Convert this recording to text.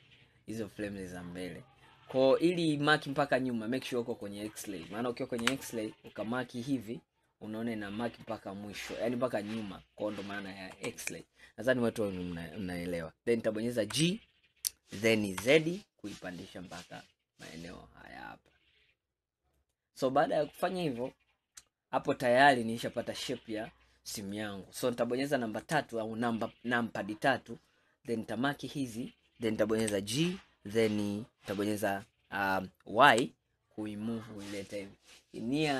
hizo flames za mbele. Kwa ili mark mpaka nyuma, make sure uko kwenye X-ray. Maana ukiwa kwenye X-ray ukamaki hivi, unaona ina mark mpaka mwisho, yani mpaka nyuma. Kwa ndo maana ya X-ray. Nadhani watu mnaelewa. Then nitabonyeza G, then Z kuipandisha mpaka maeneo haya hapa. So baada ya kufanya hivyo, hapo tayari nishapata shape ya simu yangu. So nitabonyeza namba 3 au numpad 3, then nitamaki hizi, then nitabonyeza G, then nitabonyeza Y kuimove ileta hivi.